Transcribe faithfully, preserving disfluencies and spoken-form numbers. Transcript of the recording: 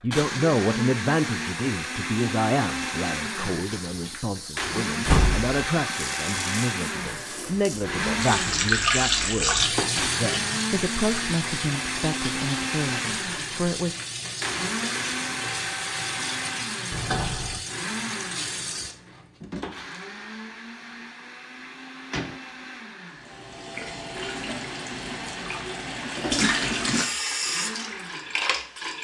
You don't know what an advantage it is to be as I am, rather cold and unresponsive to women, and unattractive and negligible. Negligible, that is the exact word. Then. His approach must have been expected and observed, for it was...